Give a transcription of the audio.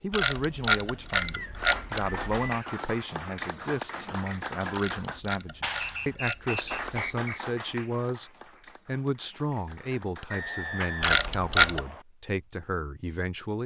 He was originally a witch finder, about as low an occupation as exists amongst Aboriginal savages. Great actress, as some said she was, and would strong, able types of men like Cowperwood take to her eventually?